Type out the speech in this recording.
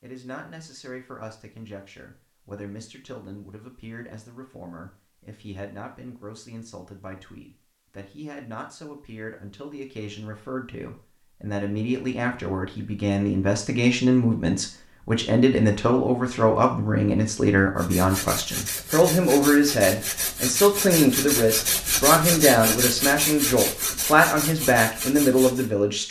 it is not necessary for us to conjecture whether Mr. Tilden would have appeared as the reformer if he had not been grossly insulted by Tweed, that he had not so appeared until the occasion referred to, and that immediately afterward he began the investigation and movements which ended in the total overthrow of the ring and its leader are beyond question. Hurled him over his head, and still clinging to the wrist, brought him down with a smashing jolt, flat on his back in the middle of the village street.